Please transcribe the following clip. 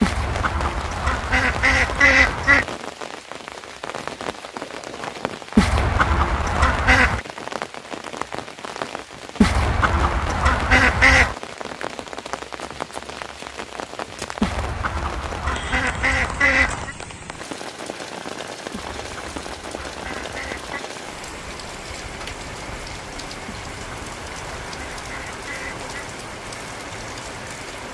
(no speech)